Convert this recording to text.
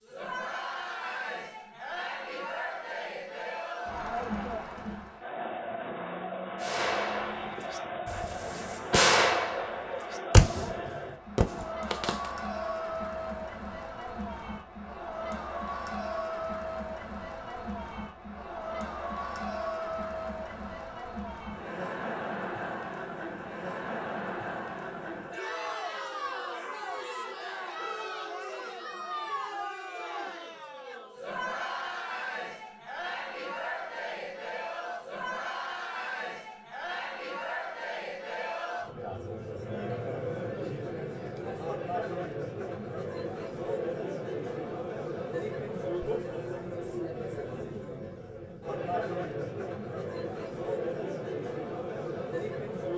Surprise! Happy birthday,